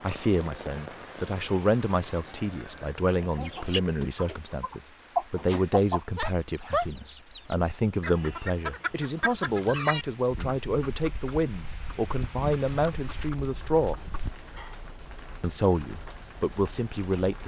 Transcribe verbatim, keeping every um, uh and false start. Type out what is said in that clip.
I fear, my friend, that I shall render myself tedious by dwelling on these preliminary circumstances, but they were days of comparative happiness, and I think of them with pleasure. It is impossible. One might as well try to overtake the winds, or confine a mountain stream with a straw. Console you, but will simply relate